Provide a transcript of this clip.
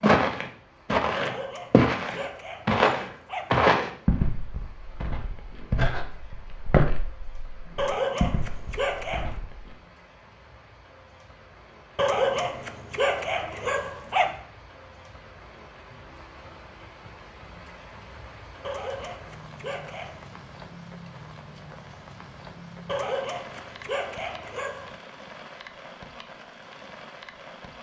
(no speech)